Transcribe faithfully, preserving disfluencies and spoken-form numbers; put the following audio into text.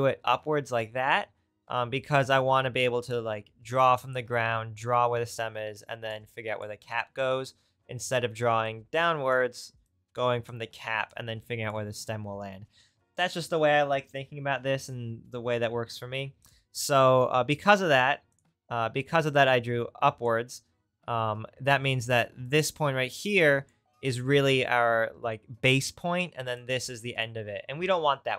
it upwards like that um, because I want to be able to like draw from the ground, draw where the stem is, and then figure out where the cap goes instead of drawing downwards, going from the cap, and then figuring out where the stem will land. That's just the way I like thinking about this and the way that works for me. So uh, because of that, uh, because of that, I drew upwards. Um, that means that this point right here is really our like base point, and then this is the end of it. And we don't want that.